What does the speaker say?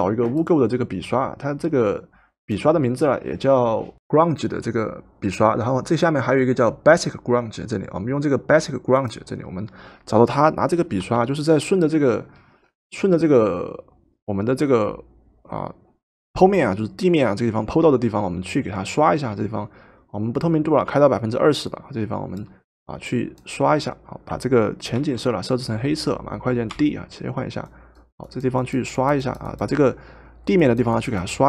找一个污垢的这个笔刷，它这个笔刷的名字也叫 Grunge 的这个笔刷，然后这下面还有一个叫 Basic Grunge， 这里我们用这个 Basic Grunge， 这里我们找到它，拿这个笔刷，就是在顺着这个我们的这个剖面啊，就是地面啊这个地方剖到的地方，我们去给它刷一下，这地方我们不透明度了，开到 20% 吧，这地方我们去刷一下，把这个前景色设置成黑色，板块键 D 切换一下，这地方去刷一下把这个地面的地方去给它刷。